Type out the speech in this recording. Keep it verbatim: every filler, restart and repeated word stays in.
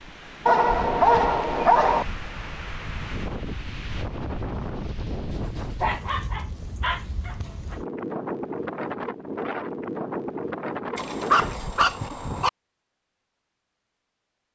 (no speech)